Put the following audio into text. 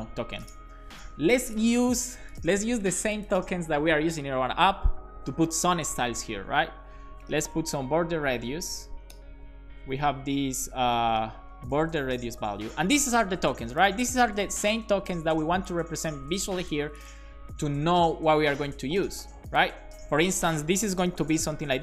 token. Let's use the same tokens that we are using in our app to put some styles here, right? Let's put some border radius. We have this border radius value, and these are the tokens, right? These are the same tokens that we want to represent visually here to know what we are going to use, right? For instance, this is going to be something like